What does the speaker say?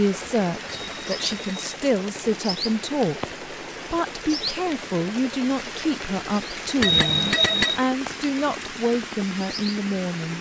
We assert that she can still sit up and talk, but be careful you do not keep her up too long, and do not waken her in the morning